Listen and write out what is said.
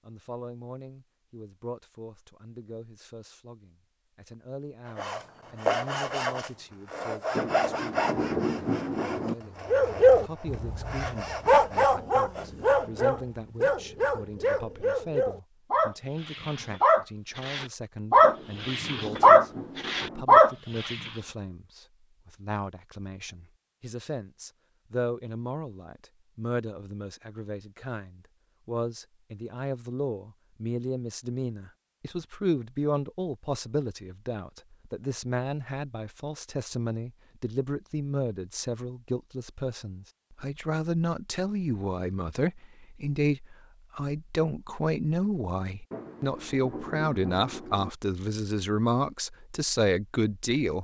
On the following morning he was brought forth to undergo his first flogging. At an early hour an innumerable multitude filled every street A copy of the Exclusion Act, resembling that which, according to the popular fable, contained the contract between Charles II and Lucy Walters, was publicly committed to the flames, with loud acclamation. His offence, though, in a moral light, murder of the most aggravated kind, was, in the eye of the law, merely a misdemeanour. It was proved beyond all possibility of doubt that this man had by false testimony deliberately murdered several guiltless persons. "I'd rather not tell you why, mother. Indeed, I don't quite know why. Not feel proud enough, after the visitor's remarks, to say a good deal.